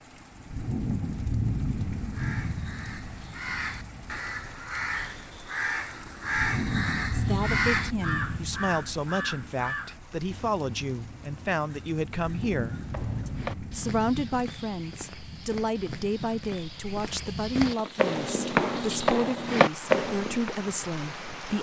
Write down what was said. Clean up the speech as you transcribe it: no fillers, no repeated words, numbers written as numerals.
Is that a big Tim? You smiled so much, in fact, that he followed you and found that you had come here. Surrounded by friends, delighted day by day to watch the budding loveliness, the sportive grace of Gertrude Eversley, the